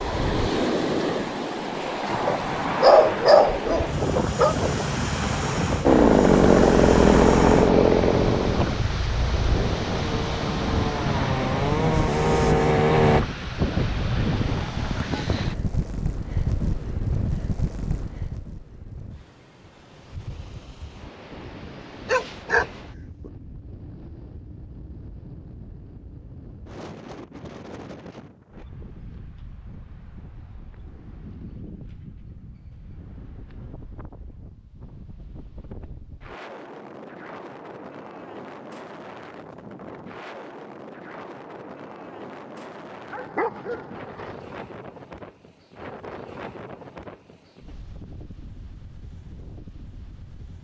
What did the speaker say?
(no speech)